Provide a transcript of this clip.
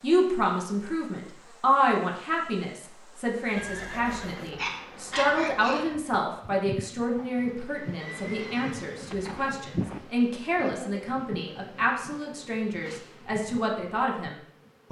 You promise improvement. I want happiness, said Francis passionately, startled out of himself by the extraordinary pertinence of the answers to his questions, and careless in the company of absolute strangers as to what they thought of him.